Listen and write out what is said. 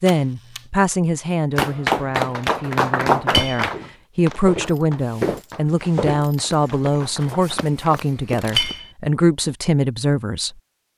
Then, passing his hand over his brow and feeling the want of air, he approached a window, and looking down saw below some horsemen talking together, and groups of timid observers.